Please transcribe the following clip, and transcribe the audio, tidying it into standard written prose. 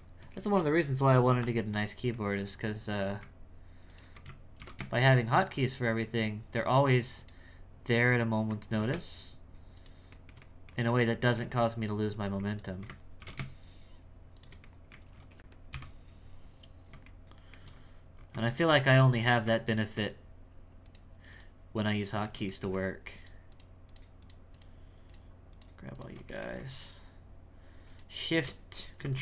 That's one of the reasons why I wanted to get a nice keyboard, is because by having hotkeys for everything, they're always there at a moment's notice in a way that doesn't cause me to lose my momentum. And I feel like I only have that benefit when I use hotkeys to work. Grab all you guys. Shift, Control.